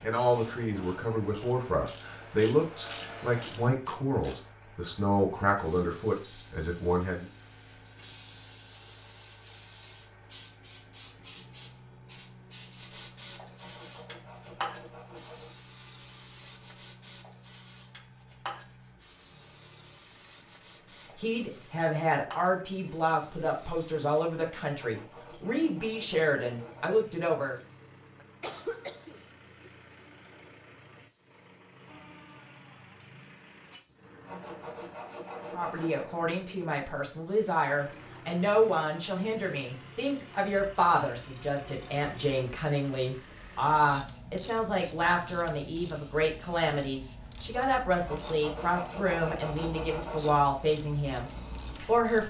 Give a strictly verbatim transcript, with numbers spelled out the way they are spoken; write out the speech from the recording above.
and all the trees were covered with hoarfrost. They looked like white corals. The snow crackled underfoot as if one had... He'd have had R T Bloss put up posters all over the country. Reed B. Sheridan. I looked it over. Property according to my personal desire, and no one shall hinder me. Think of your father, suggested Aunt Jane cunningly. Ah, it sounds like laughter on the eve of a great calamity. She got up restlessly, crossed the room, and leaned against the wall, facing him. For her